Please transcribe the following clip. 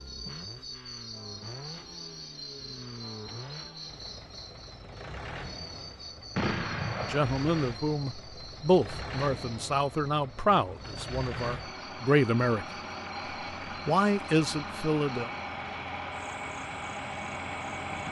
Gentlemen, of whom both North and South are now proud as one of our great Americans. Why isn't Philadelphia?